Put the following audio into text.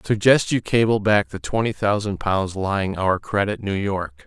Suggest you cable back the 20,000 pounds lying our credit New York.